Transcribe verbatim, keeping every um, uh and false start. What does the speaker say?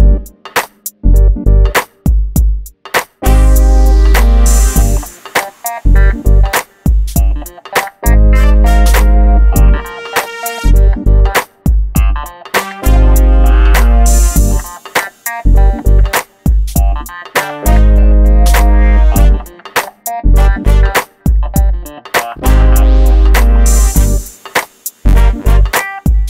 (no speech)